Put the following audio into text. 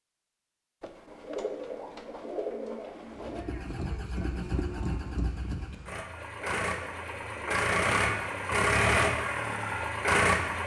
(no speech)